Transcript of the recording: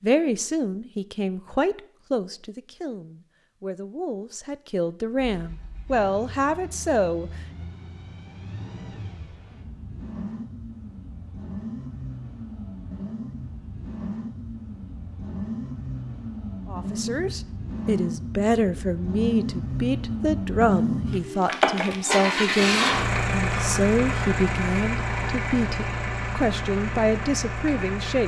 Very soon he came quite close to the kiln, where the wolves had killed the ram. "Well, have it so," officers. "It is better for me to beat the drum," he thought to himself again, and so he began to beat it, questioned by a disapproving shake